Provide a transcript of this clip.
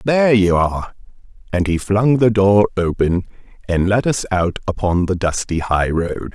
"There you are!" and he flung the door open and let us out upon the dusty high road.